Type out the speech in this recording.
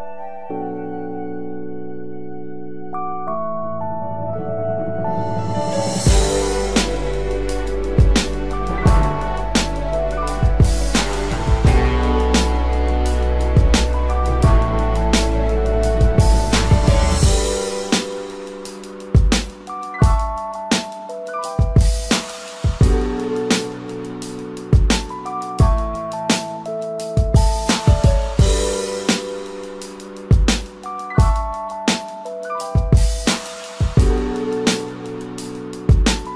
(no speech)